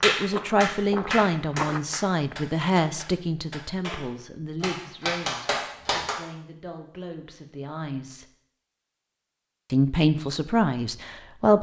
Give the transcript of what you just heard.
It was a trifle inclined on one side, with the hair sticking to the temples and the lids raised, displaying the dull globes of the eyes. Painful surprise, while